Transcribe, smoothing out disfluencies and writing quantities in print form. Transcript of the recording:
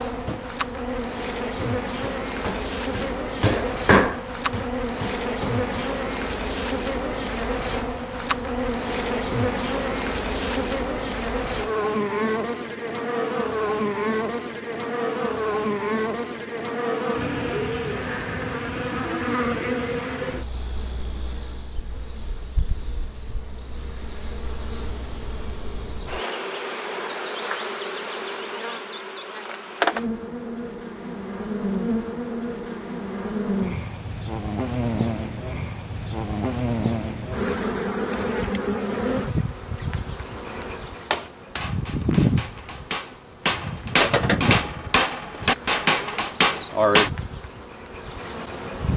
Alright.